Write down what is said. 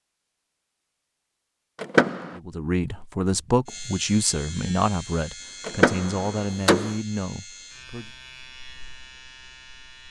Able to read, for this book, which you, sir, may not have read, contains all that a man need know.